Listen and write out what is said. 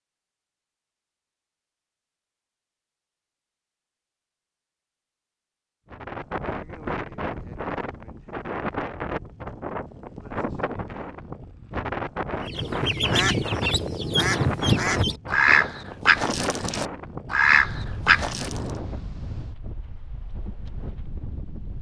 (no speech)